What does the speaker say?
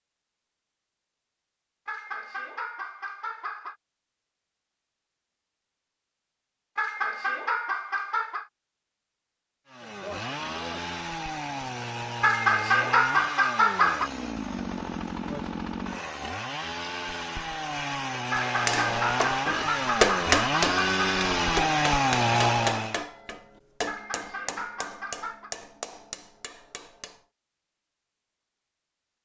(no speech)